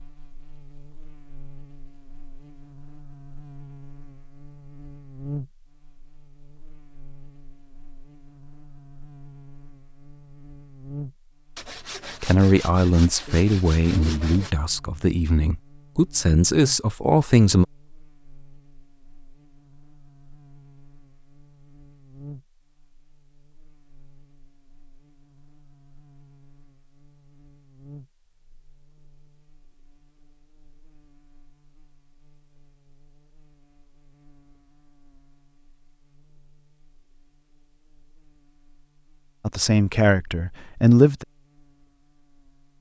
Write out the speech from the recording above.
Canary Islands fade away in the blue dusk of the evening. Good sense is, of all things, the same character and lived